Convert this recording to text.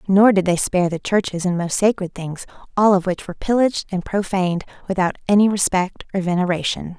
Nor did they spare the churches and most sacred things, all of which were pillaged and profaned without any respect or veneration.